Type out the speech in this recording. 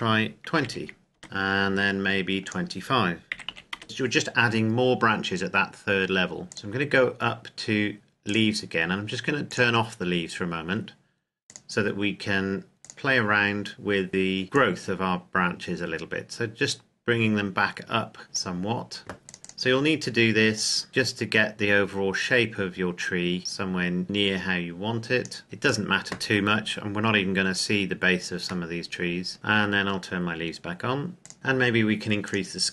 try 20, and then maybe 25. So you're just adding more branches at that third level. So I'm going to go up to leaves again, and I'm just going to turn off the leaves for a moment so that we can play around with the growth of our branches a little bit. So just bringing them back up somewhat. So you'll need to do this just to get the overall shape of your tree somewhere near how you want it. It doesn't matter too much, and we're not even going to see the base of some of these trees. And then I'll turn my leaves back on, and maybe we can increase the